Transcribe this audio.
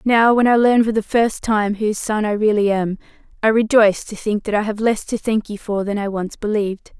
Now, when I learn for the first time whose son I really am, I rejoice to think that I have less to thank you for than I once believed.